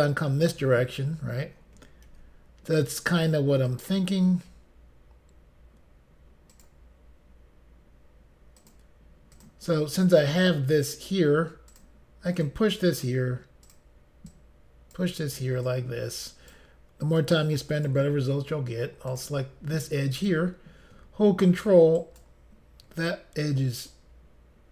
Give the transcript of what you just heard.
and come this direction, right? That's kind of what I'm thinking. So since I have this here, I can push this here like this. The more time you spend, the better results you'll get. I'll select this edge here, hold Control. That edge is